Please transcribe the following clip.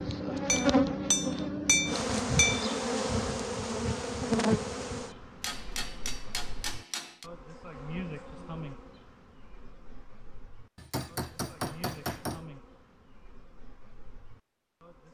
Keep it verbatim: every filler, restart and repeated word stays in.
It's like music just humming.